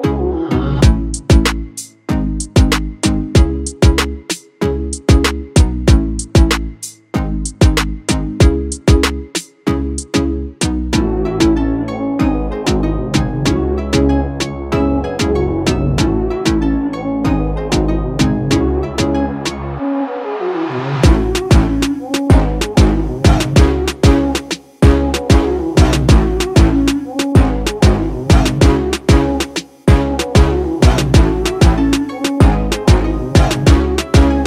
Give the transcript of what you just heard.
(no speech)